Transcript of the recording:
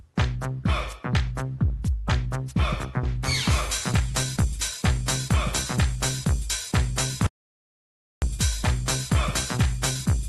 (no speech)